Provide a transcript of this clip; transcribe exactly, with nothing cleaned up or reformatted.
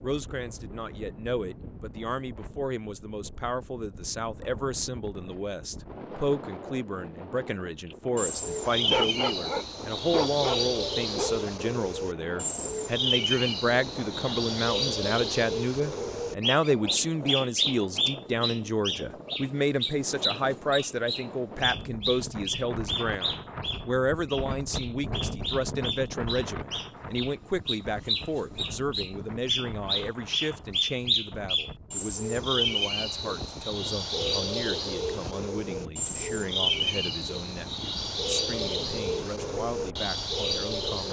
Rosecrans did not yet know it, but the army before him was the most powerful that the South ever assembled in the West. Polk and Cleburne and Breckinridge and Forrest and Fighting Joe Wheeler and a whole long roll of famous Southern generals were there. Hadn't they driven Bragg through the Cumberland Mountains and out of Chattanooga? And now they would soon be on his heels deep down in Georgia. We've made him pay such a high price that I think old Pap can boast he has held his ground. Wherever the line seemed weakest, he thrust in a veteran regiment, and he went quickly back and forth, observing with a measuring eye every shift and change of the battle. It was never in the lad's heart to tell his uncle how near he had come unwittingly to shearing off the head of his own nephew. Screaming in pain, rushed wildly back upon their own comrades.